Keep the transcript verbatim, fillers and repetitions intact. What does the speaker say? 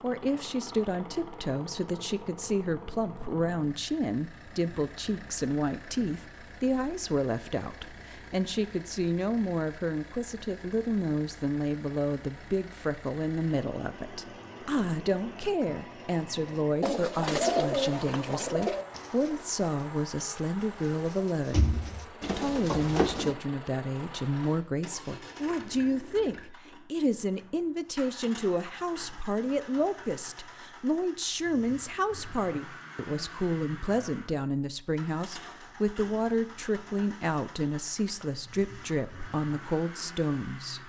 or if she stood on tiptoe so that she could see her plump round chin, dimpled cheeks, and white teeth, the eyes were left out, and she could see no more of her inquisitive little nose than lay below the big freckle in the middle of it. "I don't care," answered Lloyd, her eyes flashing dangerously. What it saw was a slender girl of eleven, taller than most children of that age and more graceful. "What do you think? It is an invitation to a house party at Locust, Lloyd Sherman's house party." It was cool and pleasant down in the spring house, with the water trickling out in a ceaseless drip drip on the cold stones.